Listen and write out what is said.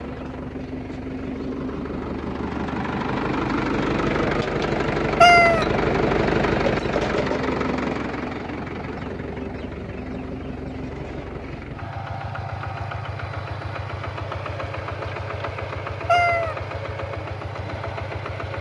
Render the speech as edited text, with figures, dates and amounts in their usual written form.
(no speech)